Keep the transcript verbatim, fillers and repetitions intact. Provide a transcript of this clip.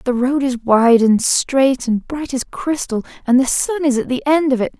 The road is wide and straight and bright as crystal, and the sun is at the end of it.